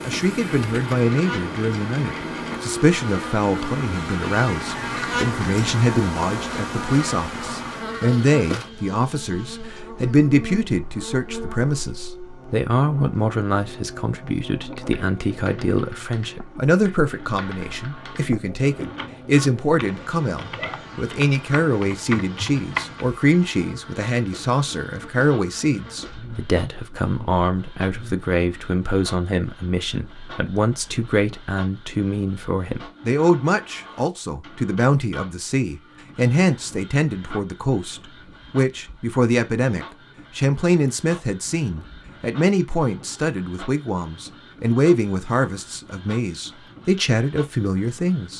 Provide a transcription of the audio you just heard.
A shriek had been heard by a neighbor during the night. Suspicion of foul play had been aroused. Information had been lodged at the police office, and they, the officers, had been deputed to search the premises. They are what modern life has contributed to the antique ideal of friendship. Another perfect combination, if you can take it, is imported Kummel, with any caraway seeded cheese, or cream cheese with a handy saucer of caraway seeds. The dead have come armed out of the grave to impose on him a mission at once too great and too mean for him. They owed much, also, to the bounty of the sea, and hence they tended toward the coast, which, before the epidemic, Champlain and Smith had seen, at many points studded with wigwams, and waving with harvests of maize. They chatted of familiar things.